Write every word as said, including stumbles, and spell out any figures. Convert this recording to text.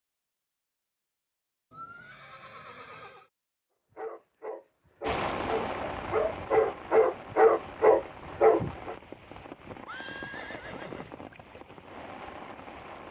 (no speech)